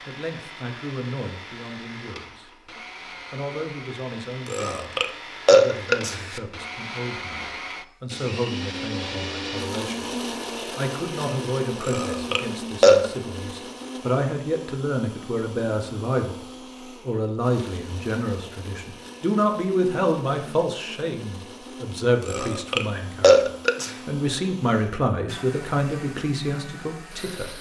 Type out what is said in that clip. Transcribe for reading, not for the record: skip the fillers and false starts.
At length I grew annoyed beyond endurance, and although he was on his own ground, that of purpose controlled me, and so wholly a claim upon my toleration, I could not avoid a protest against this uncivil use, but I had yet to learn if it were a bare survival, or a lively and generous tradition. "Do not be withheld by false shame," observed the priest for my encouragement, and received my replies with a kind of ecclesiastical titter.